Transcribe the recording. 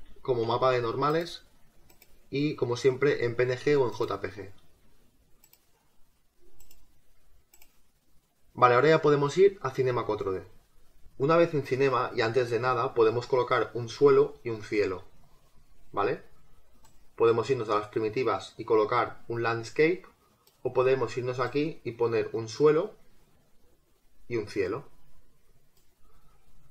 como mapa de normales y como siempre en PNG o en JPG. Vale, ahora ya podemos ir a Cinema 4D. Una vez en Cinema y antes de nada podemos colocar un suelo y un cielo, ¿vale? Podemos irnos a las primitivas y colocar un landscape o podemos irnos aquí y poner un suelo y un cielo.